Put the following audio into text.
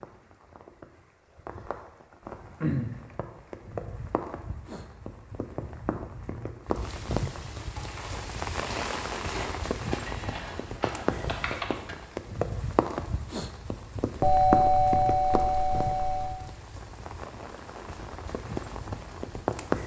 (no speech)